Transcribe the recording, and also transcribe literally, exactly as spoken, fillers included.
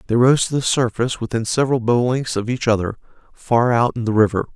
They rose to the surface within several bow lengths of each other, far out in the river.